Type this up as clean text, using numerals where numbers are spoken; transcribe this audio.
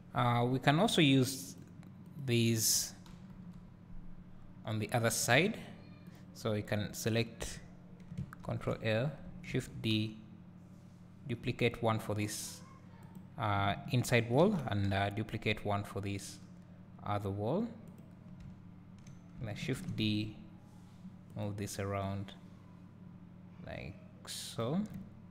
We can also use these on the other side. So you can select Ctrl L, Shift D, duplicate one for this inside wall, and duplicate one for this other wall. And Shift D, move this around like so.